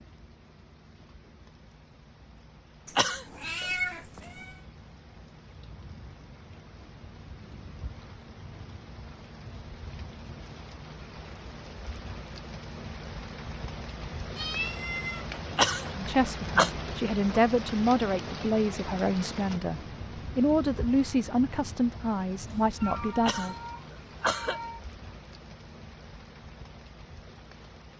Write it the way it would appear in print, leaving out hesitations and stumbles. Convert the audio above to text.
Chesterton, she had endeavoured to moderate the blaze of her own splendour, in order that Lucy's unaccustomed eyes might not be dazzled.